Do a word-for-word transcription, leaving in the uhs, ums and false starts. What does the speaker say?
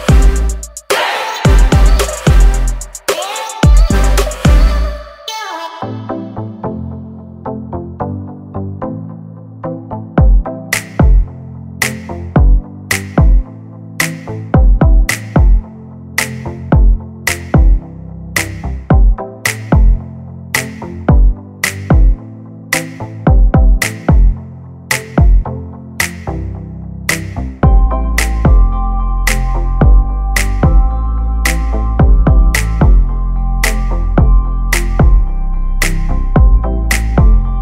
(no speech)